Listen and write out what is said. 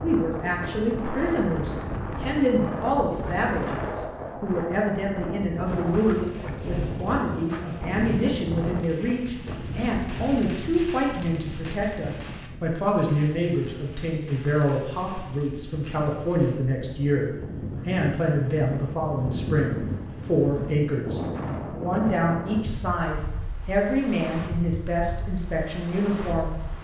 We were actually prisoners, penned in with all the savages, who were evidently in an ugly mood, with quantities of ammunition within their reach, and only 2 white men to protect us. My father's near neighbors obtained a barrel of hop roots from California the next year, and planted them the following spring. 4 acres. One down each side, every man in his best inspection uniform.